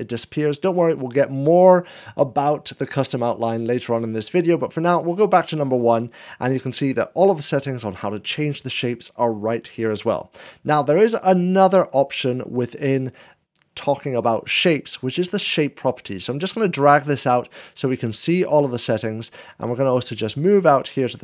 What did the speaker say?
it disappears. Don't worry, we'll get more about the custom outline later on in this video, but for now, we'll go back to number 1, and you can see that all of the settings on how to change the shapes are right here as well. Now, there is another option within talking about shapes, which is the shape properties. So I'm just going to drag this out so we can see all of the settings, and we're going to also just move out here to the